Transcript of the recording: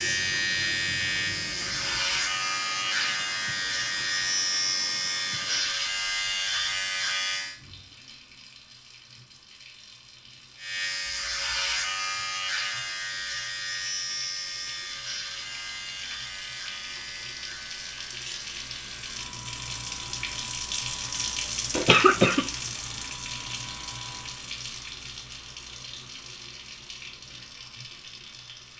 (no speech)